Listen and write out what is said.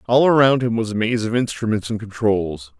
All around him was a maze of instruments and controls.